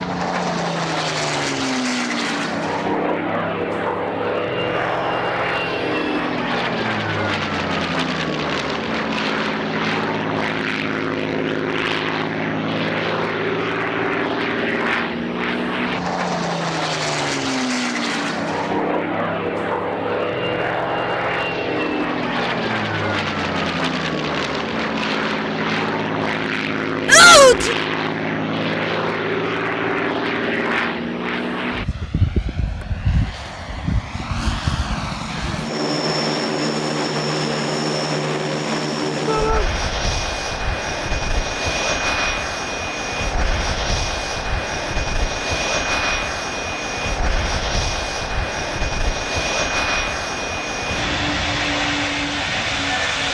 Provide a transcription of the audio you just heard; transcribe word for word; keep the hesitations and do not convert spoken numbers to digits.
(no speech)